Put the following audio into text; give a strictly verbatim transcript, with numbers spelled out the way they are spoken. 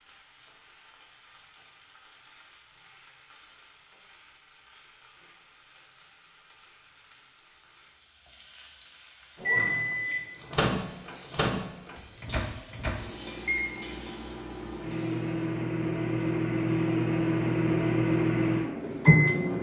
(no speech)